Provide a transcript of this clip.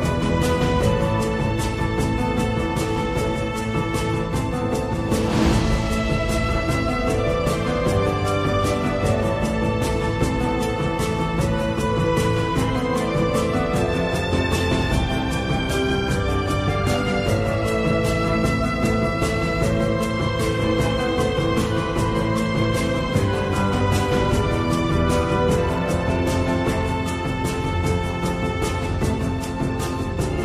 (no speech)